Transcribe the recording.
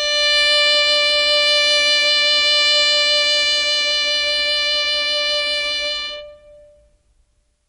(no speech)